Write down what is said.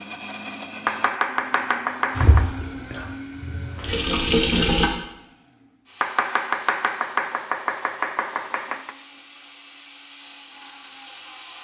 Yeah.